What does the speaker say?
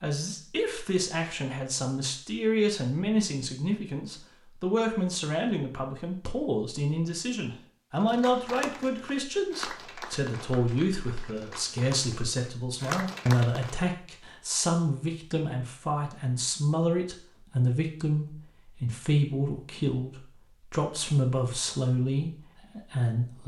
As if this action had some mysterious and menacing significance, the workmen surrounding the publican paused in indecision. "Am I not right, good Christians?" said the tall youth with a scarcely perceptible smile. Another attack some victim and fight and smother it, and the victim, enfeebled or killed, drops from above slowly and